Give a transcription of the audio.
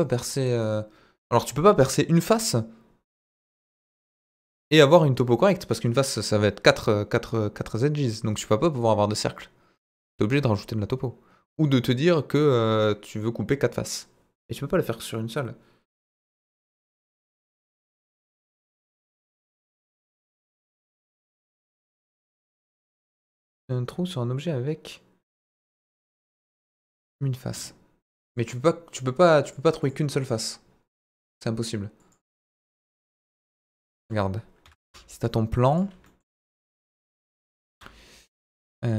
Percer... Alors tu peux pas percer une face et avoir une topo correcte, parce qu'une face ça va être 4 edges, donc tu vas pas pouvoir avoir de cercle. T'es obligé de rajouter de la topo. Ou de te dire que tu veux couper 4 faces. Et tu peux pas le faire sur une seule. Un trou sur un objet avec une face. Mais tu peux pas trouver qu'une seule face. C'est impossible. Regarde. Si t'as ton plan...